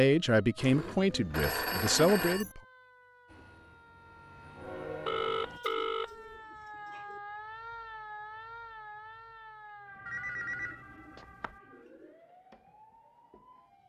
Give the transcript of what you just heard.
age, I became acquainted with the celebrated